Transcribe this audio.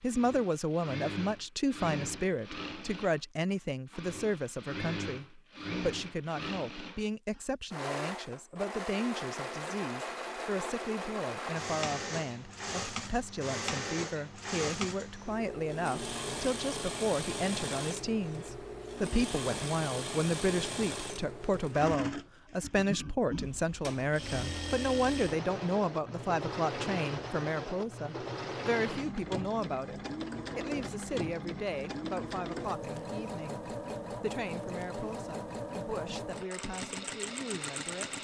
His mother was a woman of much too fine a spirit to grudge anything for the service of her country, but she could not help being exceptionally anxious about the dangers of disease for a sickly boy in a far-off land of pestilence and fever. Here he worked quietly enough till just before he entered on his teens. The people went wild when the British fleet took Portobello, a Spanish port in Central America. But no wonder they don't know about the 5 o'clock train for Mariposa. Very few people know about it. It leaves the city every day about 5 o'clock in the evening. The train for Mariposa, the bush that we are passing through, you remember it.